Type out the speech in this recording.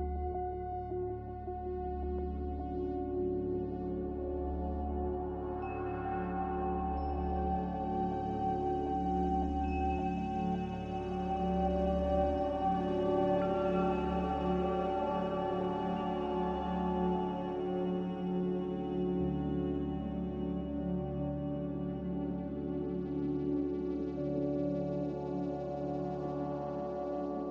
(no speech)